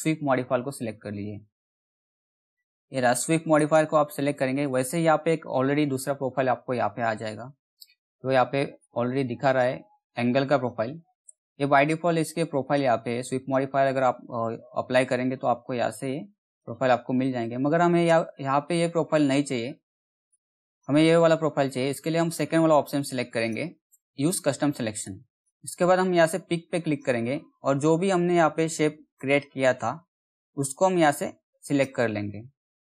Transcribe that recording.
SVEEP modifier को select कर लीजिए। ये रहा स्वीप मॉडिफायर को आप सिलेक्ट करेंगे। वैसे यहाँ पे एक ऑलरेडी दूसरा प्रोफाइल आपको यहाँ पे आ जाएगा, तो यहाँ पे ऑलरेडी दिखा रहा है एंगल का प्रोफाइल। ये बाय डिफॉल्ट इसके प्रोफाइल यहाँ पे स्वीप मॉडिफायर अगर आप अप्लाई करेंगे तो आपको यहाँ से प्रोफाइल आपको मिल जाएंगे। मगर हमें यहाँ पे ये प्रोफाइल नहीं चाहिए, हमें ये वाला प्रोफाइल चाहिए। इसके लिए हम सेकेंड वाला ऑप्शन सिलेक्ट करेंगे, यूज कस्टम सिलेक्शन। इसके बाद हम यहाँ से पिक पे क्लिक करेंगे और जो भी हमने यहाँ पे शेप क्रिएट किया था उसको हम यहाँ से सिलेक्ट कर लेंगे।